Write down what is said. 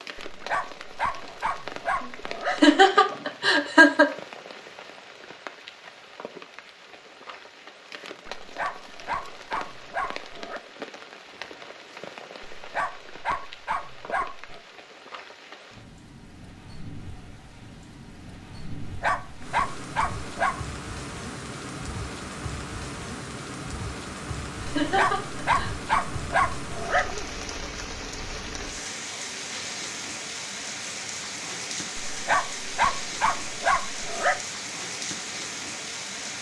(no speech)